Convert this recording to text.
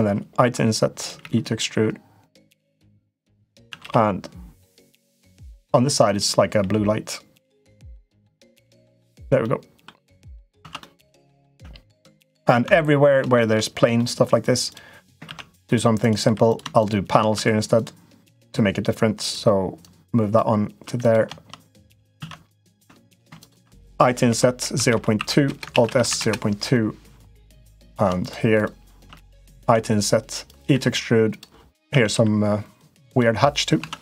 And then iternset e2extrude. And on this side, it's like a blue light. There we go. And everywhere where there's plain stuff like this, do something simple. I'll do panels here instead to make it different. So move that on to there. iternset 0.2, Alt-S 0.2. And here, iternset e2extrude. Here's some weird hatch too.